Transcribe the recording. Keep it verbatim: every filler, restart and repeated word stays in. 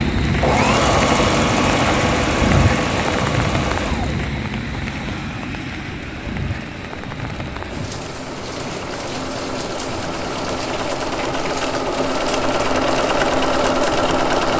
(no speech)